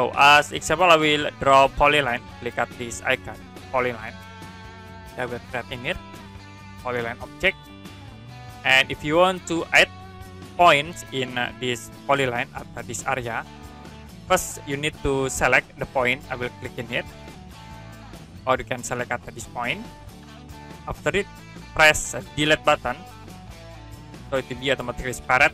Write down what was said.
So as example, I will draw polyline. Click at this icon, polyline. I will create in here polyline object. And if you want to add points in this polyline at this area, first you need to select the point. I will click in here, or you can select at this point. After it, press delete button, so it will be automatically spared